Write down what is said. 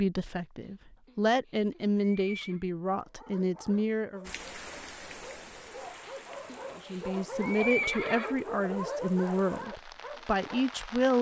be defective. Let an emendation be wrought in its mere be submitted to every artist in the world. By each will